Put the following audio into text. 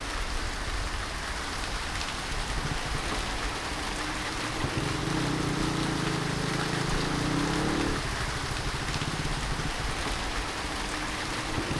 (no speech)